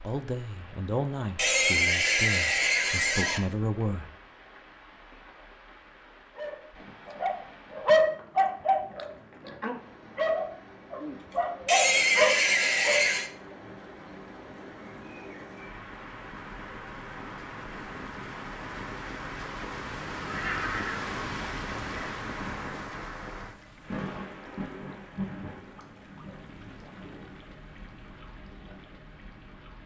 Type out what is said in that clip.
All day and all night she lay still and spoke never a word.